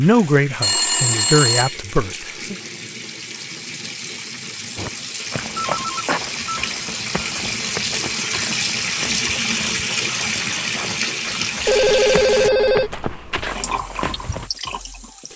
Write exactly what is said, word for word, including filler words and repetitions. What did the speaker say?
no great height and is very apt to burst.